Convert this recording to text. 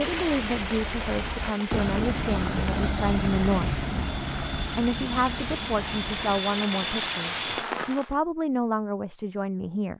They believe that Zeus is supposed to come to an understanding with his friends in the north. And if he has the good fortune to sell one or more pictures, he will probably no longer wish to join me here.